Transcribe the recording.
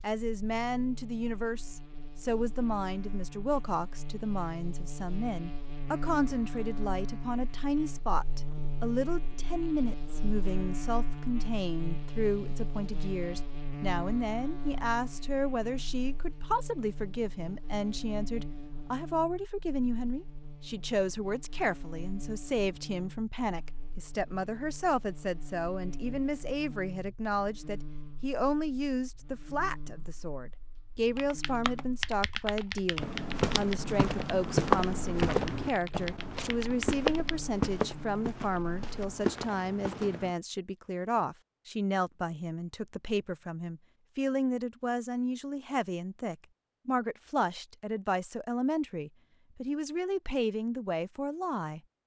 As is man to the universe, so was the mind of Mr. Wilcox to the minds of some men. A concentrated light upon a tiny spot, a little 10 minutes moving self-contained through its appointed years. Now and then he asked her whether she could possibly forgive him, and she answered, "I have already forgiven you, Henry." She chose her words carefully, and so saved him from panic. His stepmother herself had said so, and even Miss Avery had acknowledged that he only used the flat of the sword. Gabriel's farm had been stocked by a dealer. On the strength of Oak's promising local character, he was receiving a percentage from the farmer till such time as the advance should be cleared off. She knelt by him and took the paper from him, feeling that it was unusually heavy and thick. Margaret flushed at advice so elementary, but he was really paving the way for a lie.